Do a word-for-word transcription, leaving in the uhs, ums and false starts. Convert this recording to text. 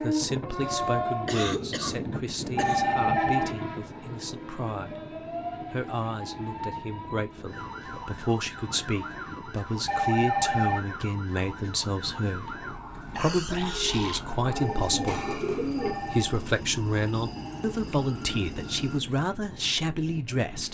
The simply spoken words set Christina's heart beating with innocent pride. Her eyes looked at him gratefully. Before she could speak, Baba's clear tone again made themselves heard. "Probably she is quite impossible," his reflection ran on. "Silver volunteered that she was rather shabbily dressed.